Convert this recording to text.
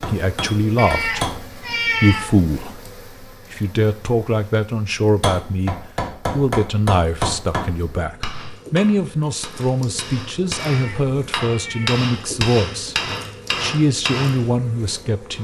He actually laughed. "You fool. If you dare talk like that on shore about me, you will get a knife stuck in your back." Many of Nostromo's speeches I have heard first in Dominique's voice. She is the only one who has kept